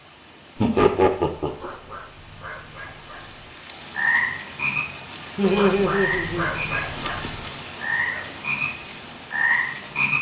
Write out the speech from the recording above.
(no speech)